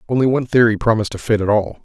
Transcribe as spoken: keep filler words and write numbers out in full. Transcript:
Only one theory promised to fit it all.